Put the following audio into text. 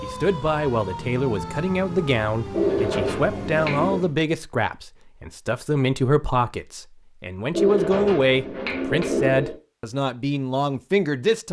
She stood by while the tailor was cutting out the gown, and she swept down all the biggest scraps and stuffed them into her pockets. And when she was going away, the prince said, "Has not been long-fingered this time."